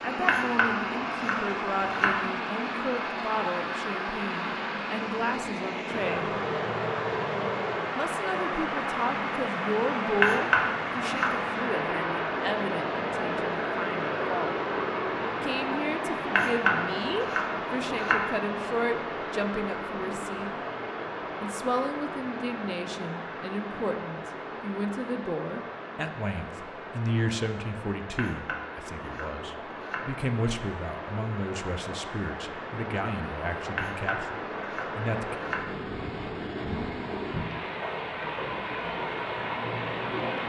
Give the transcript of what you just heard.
At that moment, the innkeeper brought in an uncorked bottle of champagne and glasses on a tray. Mustn't other people talk because you're bored? You shook the fluid had an evident intention of finding fault. Came here to forgive me? Grushenka cut him short, jumping up from her seat. And swelling with indignation and importance, he went to the door. At length, in the year 1742, I think it was, it became whispered about among those restless spirits that a galleon had actually been captured, and that the